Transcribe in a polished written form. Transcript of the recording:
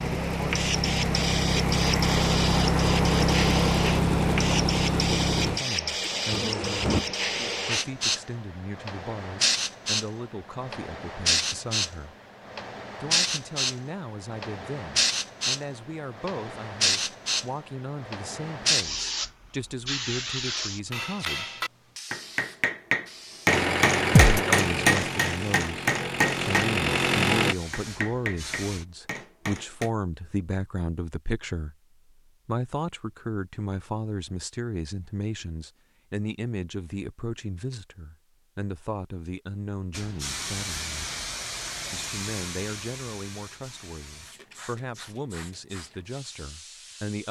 Her feet extended near to the bars, and a little coffee equipage beside her. So I can tell you now as I did then, and as we are both, I hope, walking on to the same place, just as we did to the trees and cottage. But glorious woods, which formed the background of the picture. My thoughts recurred to my father's mysterious intimations in the image of the approaching visitor, and the thought of the unknown journey shadowing. As to men, they are generally more trustworthy. Perhaps woman's is the juster, and the